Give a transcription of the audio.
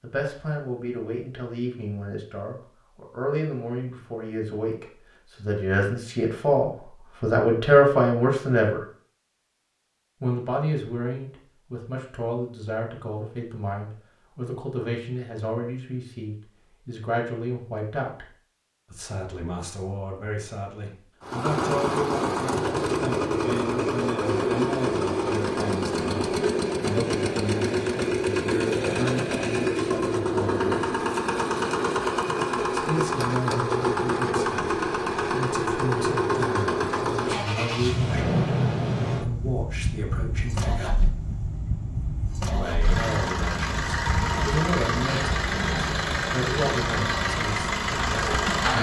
The best plan will be to wait until the evening when it's dark, or early in the morning before he is awake, so that he doesn't see it fall, for that would terrify him worse than ever. When the body is wearied with much toil, the desire to cultivate the mind, or the cultivation it has already received, is gradually wiped out. But sadly, Master Ward, very sadly, watch the approaching figure. Away in all directions.